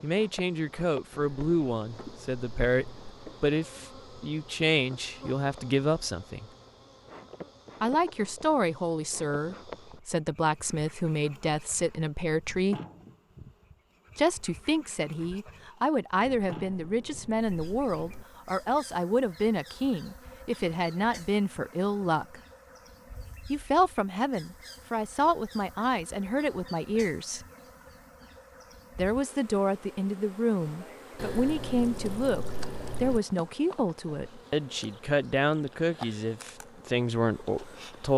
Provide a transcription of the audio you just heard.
"You may change your coat for a blue one," said the parrot, "but if you change, you'll have to give up something." "I like your story, holy sir," said the blacksmith who made Death sit in a pear tree. "Just to think," said he, "I would either have been the richest man in the world, or else I would have been a king, if it had not been for ill luck. You fell from heaven, for I saw it with my eyes and heard it with my ears." There was the door at the end of the room, but when he came to look, there was no keyhole to it. She'd cut down the cookies if things weren't told